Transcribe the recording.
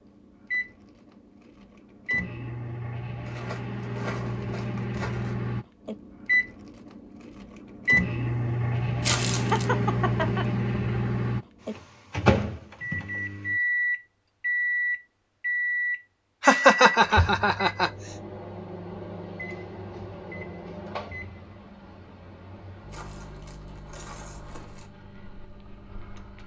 (no speech)